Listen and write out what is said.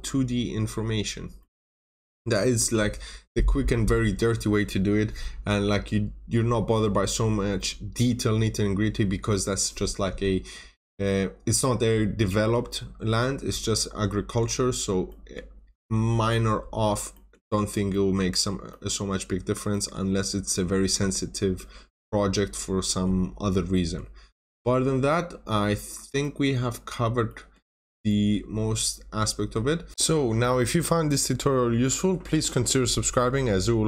2D information. That is like the quick and very dirty way to do it, and like you're not bothered by so much detail, neat and gritty, because that's just like a it's not a developed land, it's just agriculture, so minor off, don't think it will make so much big difference unless it's a very sensitive project for some other reason. But other than that, I think we have covered the most aspect of it. So now if you found this tutorial useful, please consider subscribing, as it will